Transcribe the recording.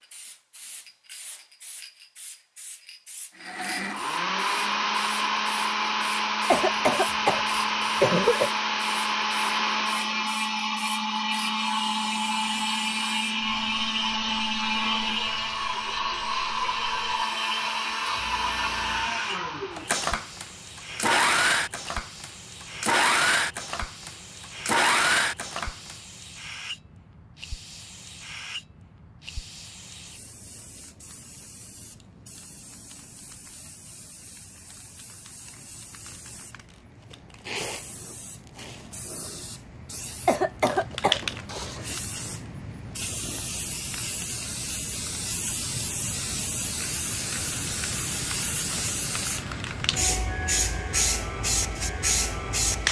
(no speech)